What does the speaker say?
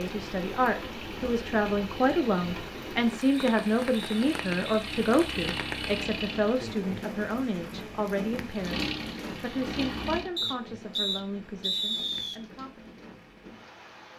to study art, who was traveling quite alone and seemed to have nobody to meet her or to go to, except a fellow student of her own age, already in Paris, but who seemed quite unconscious of her lonely position and confident.